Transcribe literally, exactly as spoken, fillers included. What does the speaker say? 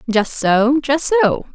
Just so, just so.